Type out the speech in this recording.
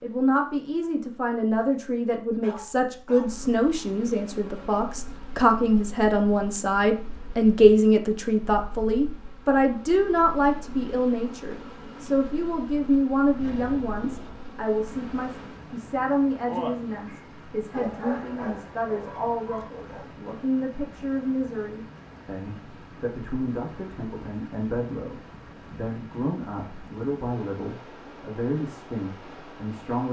"It will not be easy to find another tree that would make such good snowshoes," answered the fox, cocking his head on one side and gazing at the tree thoughtfully. "But I do not like to be ill-natured, so if you will give me one of your young ones, I will seek my..." He sat on the edge of his nest, his head drooping and his feathers all ruffled, looking the picture of misery. And that between Dr. Templeton and Bedloe there had grown up, little by little, a very distinct and strong